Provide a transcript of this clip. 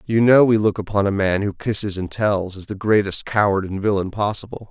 You know we look upon a man who kisses and tells as the greatest coward and villain possible.